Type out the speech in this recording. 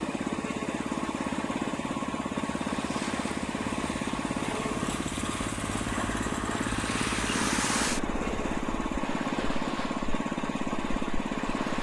(no speech)